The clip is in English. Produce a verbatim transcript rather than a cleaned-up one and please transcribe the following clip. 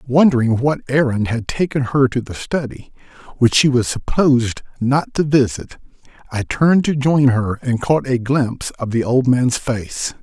wondering what errand had taken her to the study, which she was supposed not to visit. I turned to join her and caught a glimpse of the old man's face.